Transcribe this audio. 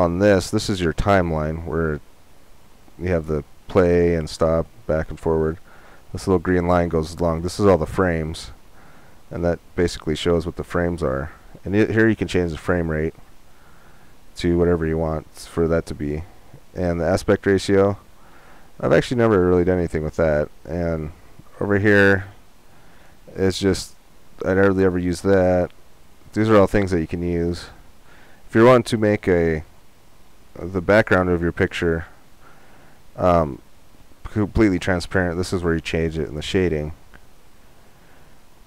on this is your timeline where you have the play and stop, back and forward. This little green line goes along. This is all the frames, and that basically shows what the frames are. And here you can change the frame rate to whatever you want for that to be. And the aspect ratio, I've actually never really done anything with that. And over here, it's just, I rarely ever use that. These are all things that you can use. If you're wanting to make the background of your picture completely transparent, this is where you change it in the shading.